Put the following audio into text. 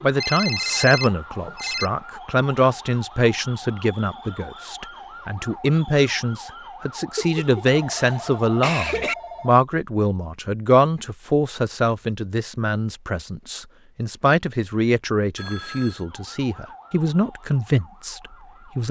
By the time 7 o'clock struck, Clement Austin's patience had given up the ghost, and to impatience had succeeded a vague sense of alarm. Margaret Wilmot had gone to force herself into this man's presence, in spite of his reiterated refusal to see her. He was not convinced.